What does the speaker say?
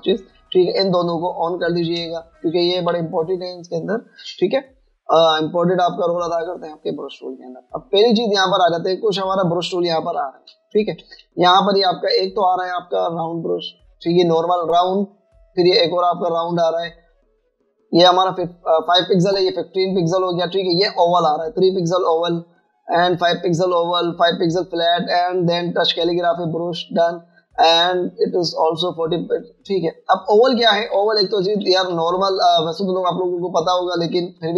चीज, ठीक है। इन दोनों को ऑन कर दीजिएगा क्योंकि ये बड़े इंपॉर्टेंट है इसके अंदर, ठीक है। इंपॉर्टेंट आपका रोल अदा करते हैं आपके ब्रश टूल के अंदर। अब पहली चीज यहाँ पर आ जाते हैं, कुछ हमारा ब्रश टूल यहाँ पर आ रहा है, ठीक है। यहाँ पर ही आपका एक तो आ रहा है आपका राउंड ब्रश, ठीक है, नॉर्मल राउंड, फिर ये एक और आपका राउंड आ रहा है, ये हमारा 5 पिक्सल है, ये 15 पिक्सल हो गया, ठीक है। ये ओवल आ रहा है, 3 pixel Oval and 5 pixel Oval, 5 pixel flat and then touch calligraphy brush done and it is also 40, ठीक है। अब ओवल क्या है, ओवल एक तो चीज यार नॉर्मल, वैसे तो लोग आप लोगों को पता होगा लेकिन फिर